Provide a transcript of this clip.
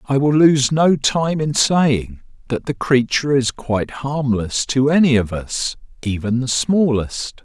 I will lose no time in saying that the creature is quite harmless to any of us, even the smallest.